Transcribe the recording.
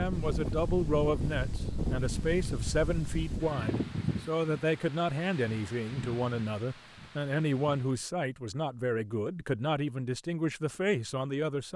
Was a double row of nets and a space of 7 feet wide, so that they could not hand anything to one another, and anyone whose sight was not very good could not even distinguish the face on the other side.